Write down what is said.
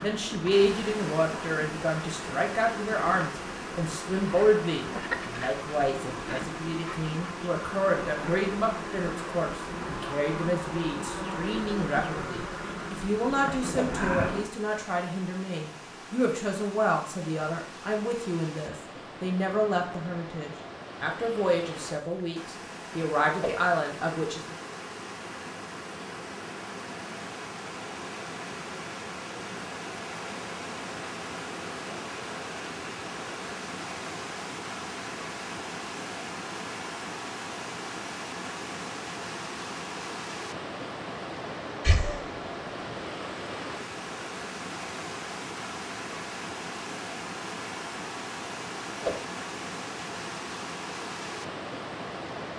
Then she waded in the water and began to strike out with her arms and swim boldly. Likewise, it presently came to a current that hurried them up in its course and carried them as weeds, streaming rapidly. If you will not do so too, at least do not try to hinder me. You have chosen well, said the other. I am with you in this. They never left the hermitage. After a voyage of several weeks, they arrived at the island of which